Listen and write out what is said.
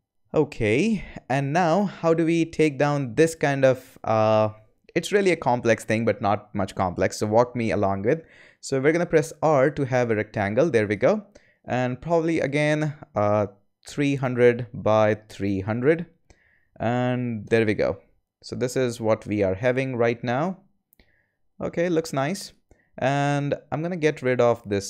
Okay, and now how do we take down this kind of, it's really a complex thing, but not much complex. So walk me along with. So we're going to press R to have a rectangle. There we go. And probably again, 300 by 300. And there we go. So this is what we are having right now. Okay, looks nice. And I'm going to get rid of this